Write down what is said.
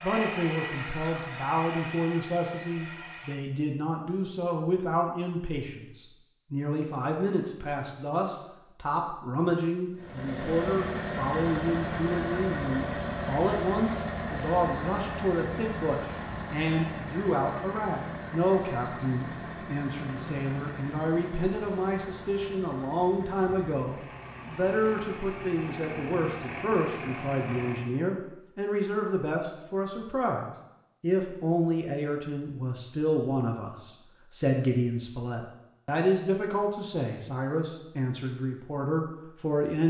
But if they were compelled to bow before necessity, they did not do so without impatience. Nearly 5 minutes passed thus, Top rummaging, and the reporter following him fluently, when all at once the dog rushed toward a thick bush and drew out a rat. "No, Captain," answered the sailor, "and I repented of my suspicion a long time ago." "Better to put things at the worst at first," replied the engineer, "and reserve the best for a surprise." "If only Ayrton was still one of us," said Gideon Spilett. "That is difficult to say, Cyrus," answered the reporter, "for in